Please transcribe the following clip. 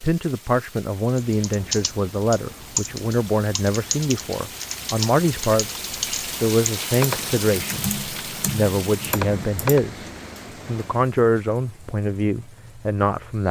Pinned to the parchment of one of the indentures was the letter, which Winterbourne had never seen before. On Marty's part, there was the same consideration. Never would she have been his, from the conjurer's own point of view, and not from that